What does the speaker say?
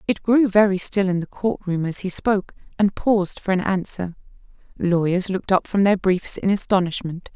It grew very still in the courtroom as he spoke and paused for an answer. Lawyers looked up from their briefs in astonishment.